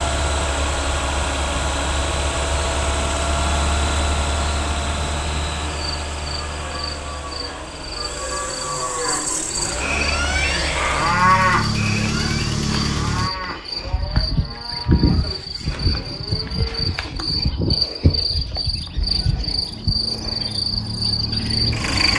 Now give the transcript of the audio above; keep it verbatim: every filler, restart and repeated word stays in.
(no speech)